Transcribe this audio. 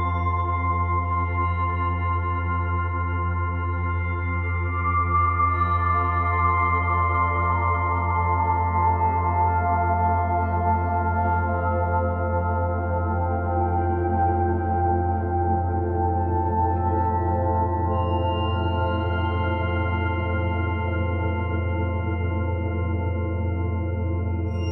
(no speech)